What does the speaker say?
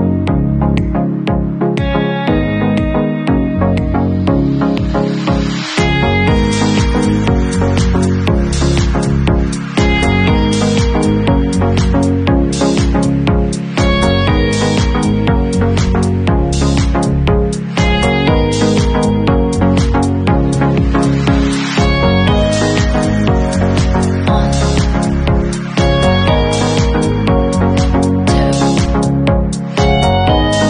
(no speech)